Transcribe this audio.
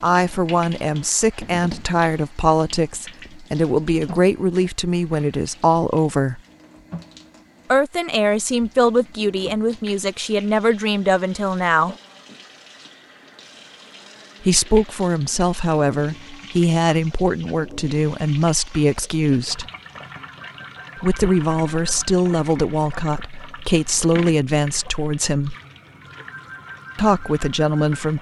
I, for one, am sick and tired of politics, and it will be a great relief to me when it is all over. Earth and air seemed filled with beauty and with music she had never dreamed of until now. He spoke for himself, however. He had important work to do and must be excused. With the revolver still leveled at Walcott, Kate slowly advanced towards him. "Talk with the gentleman from